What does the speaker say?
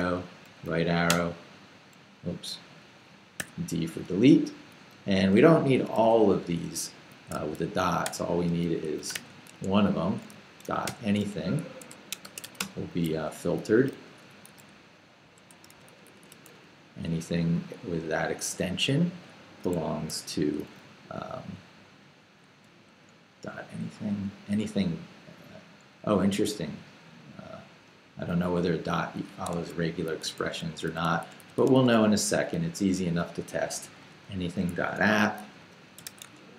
right arrow, oops, D for delete. And we don't need all of these with the dots. All we need is one of them, dot anything, will be filtered. Anything with that extension belongs to dot anything. Oh, interesting. I don't know whether a dot follows regular expressions or not, but we'll know in a second. It's easy enough to test. Anything.app